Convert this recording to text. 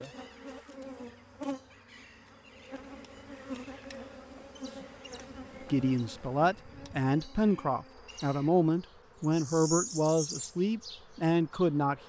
Gideon Spilett and Pencroft, at a moment when Herbert was asleep and could not